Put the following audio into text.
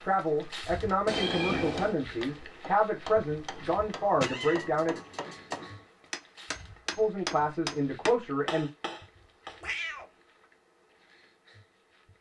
travel, economic and commercial tendencies have at present gone far to break down its and classes into closer and